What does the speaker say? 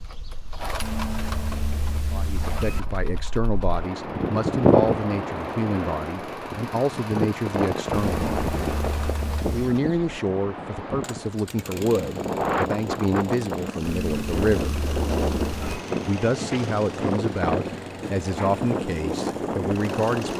Bodies affected by external bodies must involve the nature of the human body and also the nature of the external body. We were nearing the shore for the purpose of looking for wood, the banks being invisible from the middle of the river. We thus see how it comes about, as is often the case, that we regard as